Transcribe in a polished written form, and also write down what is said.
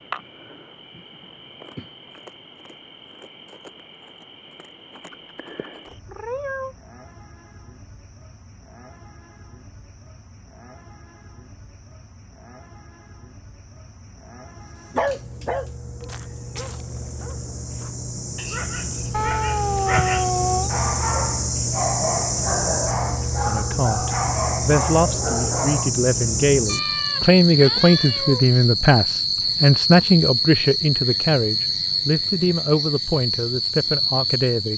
Veslovsky greeted Levin gaily, claiming acquaintance with him in the past, and snatching Obrisha into the carriage, lifted him over the pointer that Stepan Arkadyevitch